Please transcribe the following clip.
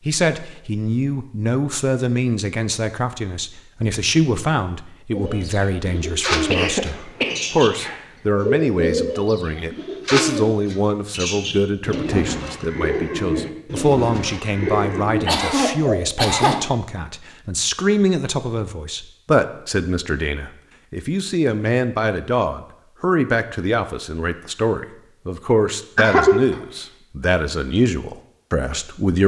He said he knew no further means against their craftiness, and if the shoe were found, it would be very dangerous for his master. Of course, there are many ways of delivering it. This is only one of several good interpretations that might be chosen. Before long, she came by riding at a furious pace like a tomcat and screaming at the top of her voice. "But," said Mr. Dana, "if you see a man bite a dog, hurry back to the office and write the story. Of course, that is news. That is unusual. Pressed with your